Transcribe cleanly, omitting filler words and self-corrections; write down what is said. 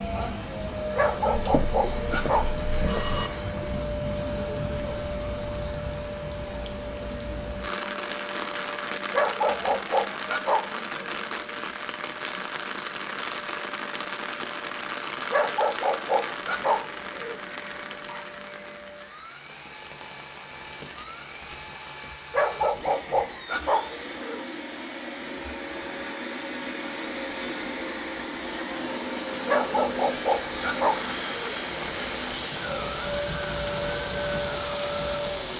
(no speech)